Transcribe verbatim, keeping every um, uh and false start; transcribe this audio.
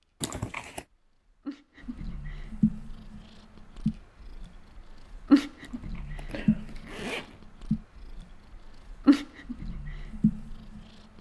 (no speech)